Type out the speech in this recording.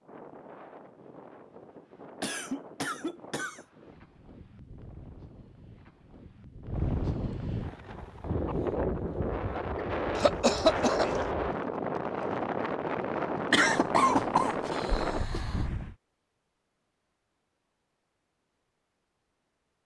(no speech)